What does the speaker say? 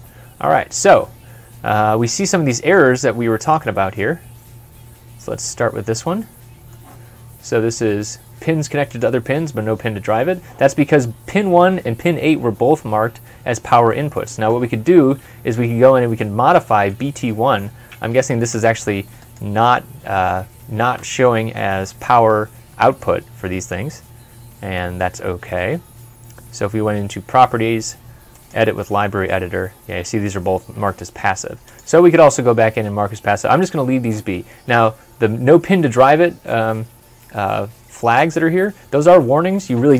All right, so we see some of these errors that we were talking about here. So let's start with this one. So this is pins connected to other pins, but no pin to drive it. That's because pin 1 and pin 8 were both marked as power inputs. Now what we could do is we can go in and we can modify BT1. I'm guessing this is actually not showing as power output for these things, and that's okay. So if we went into properties, edit with library editor, yeah, you see these are both marked as passive. So we could also go back in and mark as passive. I'm just going to leave these be. Now the no pin to drive it flags that are here, those are warnings. You really